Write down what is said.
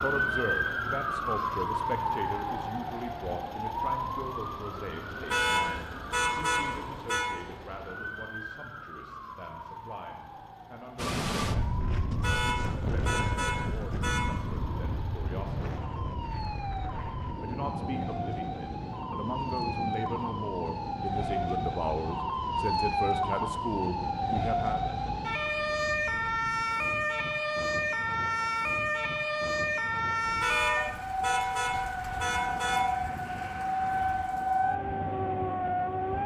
For observe, that sculpture the spectator is usually brought in a tranquil or prosaic state of mind. He sees it associated rather with what is sumptuous than sublime, and under curiosity. I do not speak of living men, but among those who labor no more in this England of ours, since it first had a school, we have had